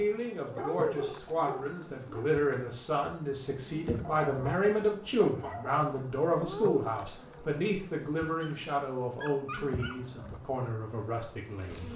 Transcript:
Feeling of gorgeous squadrons that glitter in the sun is succeeded by the merriment of children round the door of a schoolhouse, beneath the glimmering shadow of old trees on the corner of a rustic lane.